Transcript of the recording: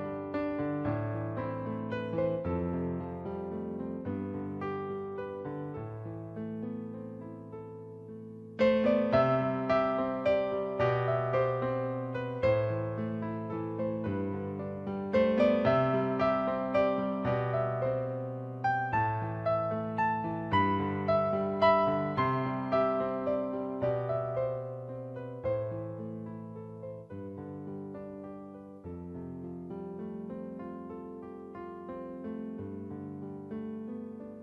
(no speech)